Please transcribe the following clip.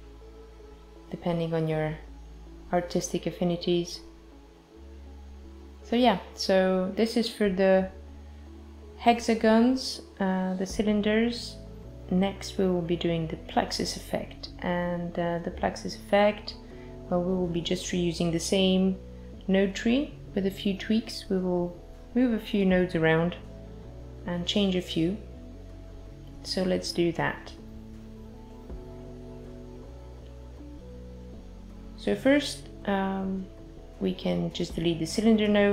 depending on your artistic affinities. So yeah, so this is for the hexagons, the cylinders. Next we will be doing the plexus effect, and the plexus effect, well, we will be just reusing the same node tree with a few tweaks. We will move a few nodes around and change a few. So let's do that. So first we can just delete the cylinder node.